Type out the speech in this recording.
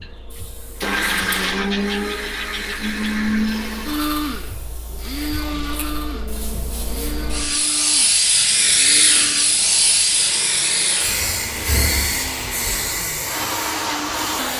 (no speech)